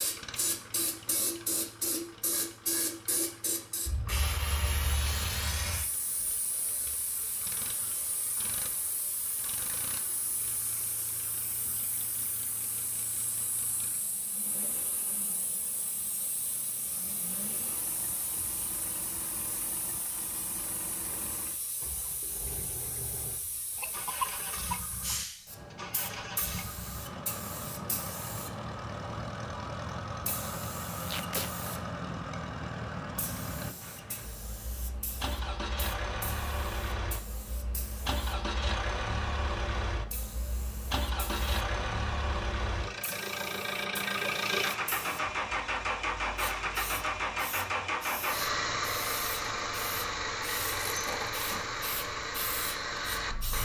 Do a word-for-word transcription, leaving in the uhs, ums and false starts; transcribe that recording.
(no speech)